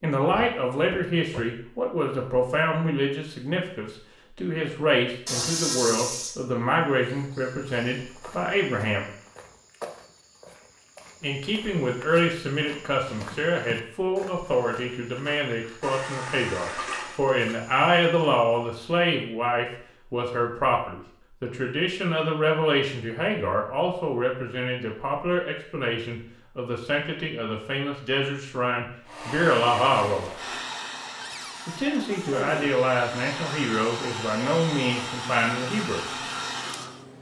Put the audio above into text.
In the light of later history, what was the profound religious significance to his race and to the world of the migration represented by Abraham? In keeping with early Semitic customs, Sarah had full authority to demand the expulsion of Hagar, for in the eye of the law, the slave wife was her property. The tradition of the revelation to Hagar also represented the popular explanation of the sanctity of the famous desert shrine Bir Lahai. The tendency to idealize national heroes is by no means confined to the Hebrews.